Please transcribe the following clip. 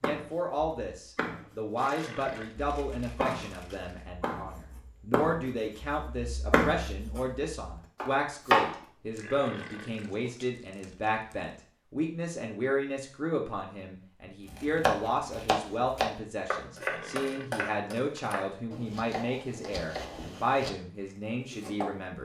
Yet for all this, the wise but redouble in affection of them and honor. Nor do they count this oppression or dishonor. Waxed great, his bones became wasted, and his back bent. Weakness and weariness grew upon him, and he feared the loss of his wealth and possessions, seeing he had no child whom he might make his heir, and by whom his name should be remembered.